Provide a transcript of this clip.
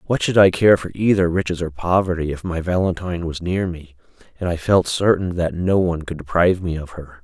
What should I care for either riches or poverty if my Valentine was near me, and I felt certain that no one could deprive me of her?